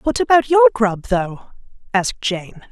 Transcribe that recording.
"What about your grub, though?" asked Jane.